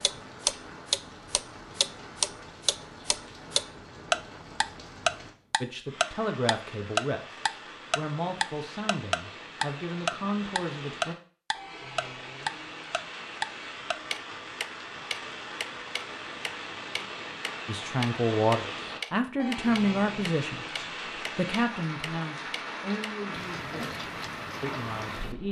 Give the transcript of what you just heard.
which the telegraph cable rests, where multiple soundings have given the contours of the these tranquil waters. After determining our position, the captain pronounced only 8 miles to the east.